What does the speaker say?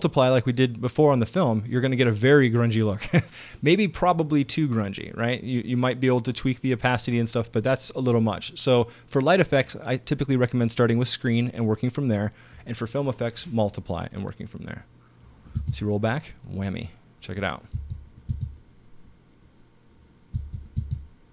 multiply like we did before on the film, you're going to get a very grungy look. Maybe probably too grungy, right? You might be able to tweak the opacity and stuff, but that's a little much. So for light effects, I typically recommend starting with screen and working from there. And for film effects, multiply and working from there. See, roll back, whammy. Check it out.